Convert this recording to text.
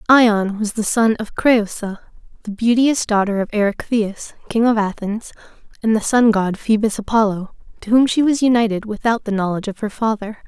Ion was the son of Creusa, the beauteous daughter of Erechtheus, king of Athens, and the sun god Phoebus Apollo, to whom she was united without the knowledge of her father.